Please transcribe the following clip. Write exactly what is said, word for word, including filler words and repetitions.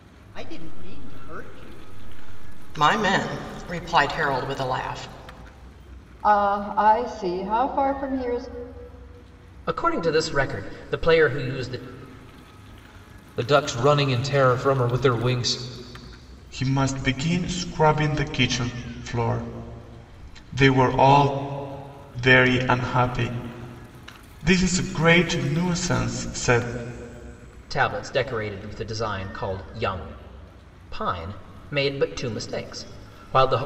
I didn't mean to hurt you. My men, replied Harold with a laugh. Ah, uh, I see. How far from here is... According to this record, the player who used the... The ducks running in terror from her with their wings. He must begin scrubbing the kitchen floor. They were all very unhappy. This is a great nuisance, said... Tablets decorated with a design called Young. Pine made but two mistakes. While the